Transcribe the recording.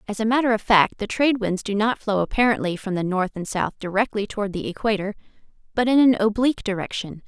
As a matter of fact, the trade winds do not flow apparently from the north and south directly toward the equator, but in an oblique direction,